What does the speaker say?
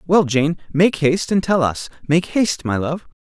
Well, Jane, make haste and tell us. Make haste, my love.